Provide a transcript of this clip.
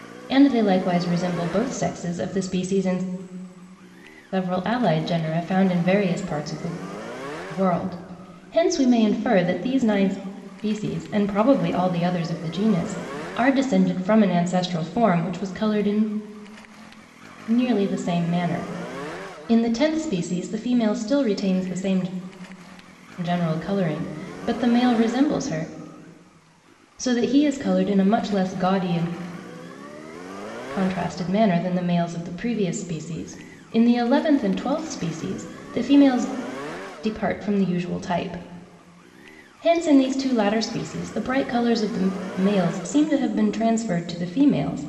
and they likewise resemble both sexes of the species in several allied genera found in various parts of the world. Hence we may infer that these 9 species, and probably all the others of the genus, are descended from an ancestral form which was colored in nearly the same manner. In the 10th species, the female still retains the same general coloring, but the male resembles her, so that he is colored in a much less gaudy and contrasted manner than the males of the previous species. In the 11th and 12th species, the females depart from the usual type. Hence, in these 2 latter species, the bright colors of the males seem to have been transferred to the females,